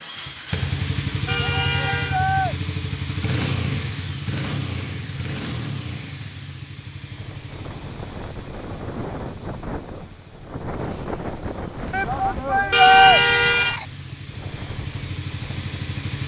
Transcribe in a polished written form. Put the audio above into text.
(no speech)